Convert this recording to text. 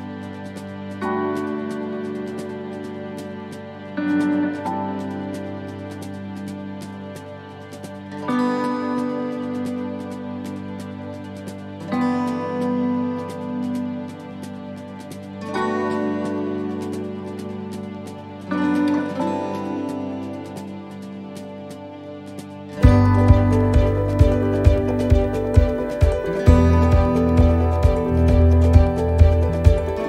(no speech)